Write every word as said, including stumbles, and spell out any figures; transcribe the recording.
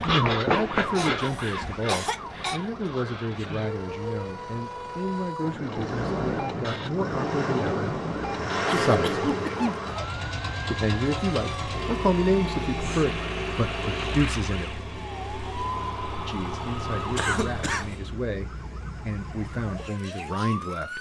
Anyway, I prefer the gentlest of all. I never was a very good rider, as you know, and in my grocery business, I got more awkward than ever. Besides, get angry if you like, or call me names if you prefer it, but the deuce is in it. Geez, inside here the rat made his way, and we found only the rind left.